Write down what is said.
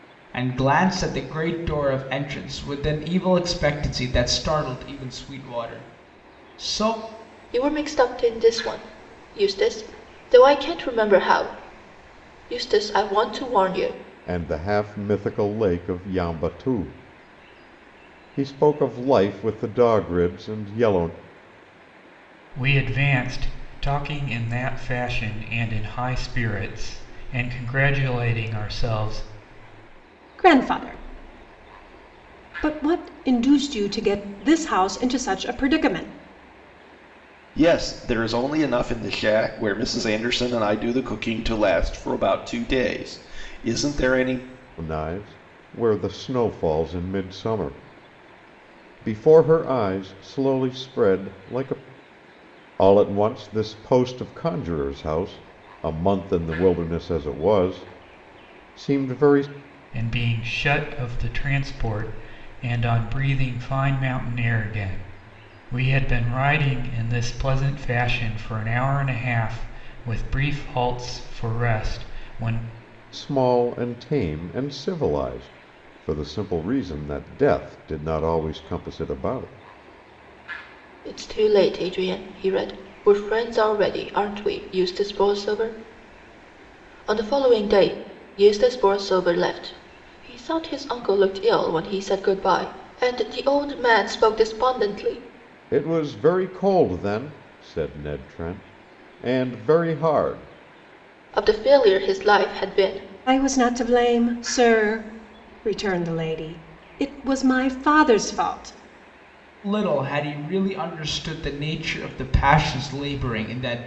and glanced at the great door of entrance with an evil expectancy that startled even Sweetwater. So you were mixed up in this one, Eustace, though I can't remember how. Eustace, I want to warn you. And the half-mythical lake of Yamba too. He spoke of life with the dog ribs and yellow. We advanced, talking in that fashion and in high spirits, and congratulating ourselves. Grandfather, but what induced you to get this house into such a predicament? Yes, there is only enough in the shack where Mrs. Anderson and I do the cooking to last for about 2 days. Isn't there any knives where the snow falls in midsummer? Before her eyes slowly spread like a... All at once this post of conjurer's house, a month in the wilderness as it was, seemed very... And being shut of the transport, and on breathing fine mountain air again. We had been riding in this pleasant fashion for an hour and a half, with brief halts for rest, when... Small and tame and civilized, for the simple reason that death did not always compass it about. It's too late, Adrian, he read. We're friends already, aren't we, Eustace Borlsover? On the following day, Eustace Borlsover left. He thought his uncle looked ill when he said goodbye, and the old man spoke despondently. It was very cold then, said Ned Trent, and very hard. Of the failure his life had been. I was not to blame, sir, returned the lady. It was my father's fault. Little had he really understood the nature of the passions laboring in that